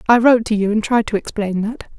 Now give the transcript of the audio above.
I wrote to you and tried to explain that.